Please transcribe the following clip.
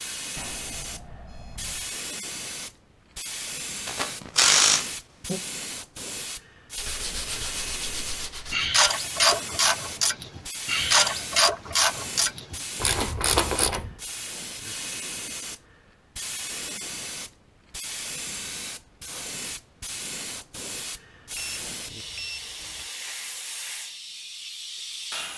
(no speech)